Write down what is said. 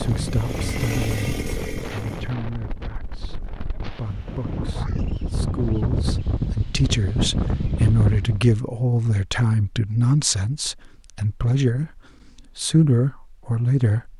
to stop studying and turn their backs upon books, schools, and teachers in order to give all their time to nonsense and pleasure, sooner or later